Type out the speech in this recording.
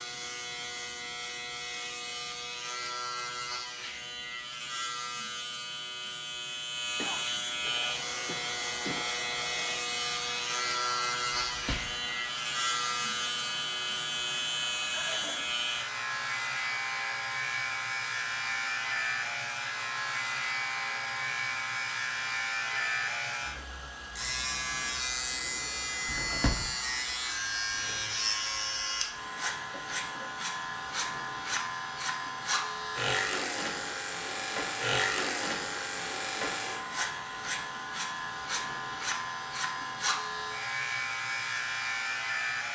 (no speech)